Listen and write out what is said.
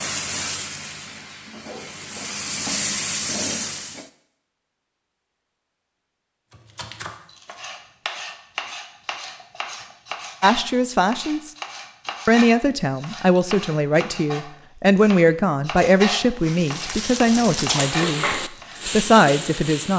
Ashtur's fashions? For any other town, I will certainly write to you, and when we are gone, by every ship we meet, because I know it is my duty. Besides, if it is not,